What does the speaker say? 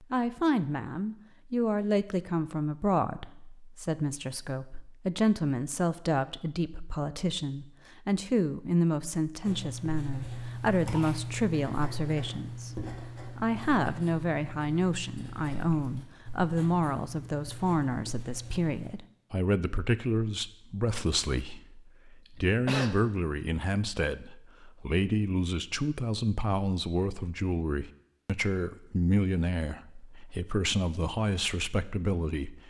"I find, ma'am, you are lately come from abroad," said Mr. Scrope, a gentleman self-dubbed a deep politician, and who, in the most sententious manner, uttered the most trivial observations. "I have no very high notion, I own, of the morals of those foreigners at this period." I read the particulars breathlessly. Daring burglary in Hampstead. Lady loses £2,000 worth of jewellery. Amateur millionaire. A person of the highest respectability